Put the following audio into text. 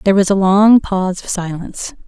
There was a long pause of silence.